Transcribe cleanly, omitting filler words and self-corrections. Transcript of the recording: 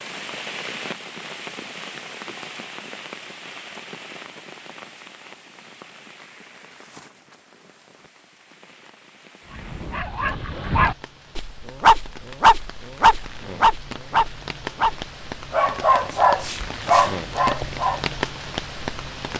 (no speech)